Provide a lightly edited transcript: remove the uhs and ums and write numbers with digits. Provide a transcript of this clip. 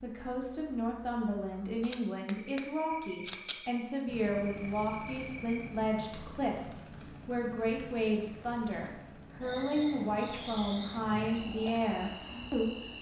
The coast of Northumberland in England is rocky and severe, with lofty flint-ledged cliffs where great waves thunder, hurling the white foam high into the air.